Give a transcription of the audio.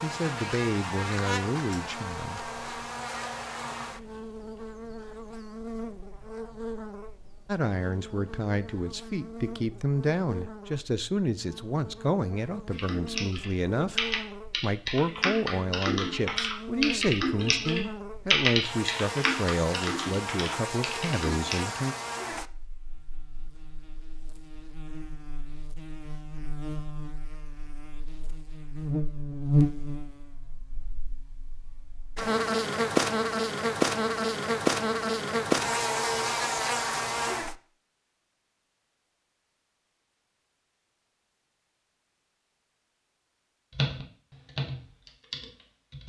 He said the babe was a really child. Irons were tied to its feet to keep them down. Just as soon as it's once going, it ought to burn smoothly enough. Might pour coal oil on the chips. What do you say, Coonskin? At length we struck a trail which led to a couple of cabins in the country.